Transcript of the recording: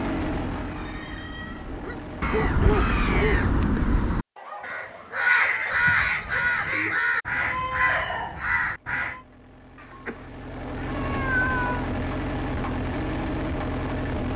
(no speech)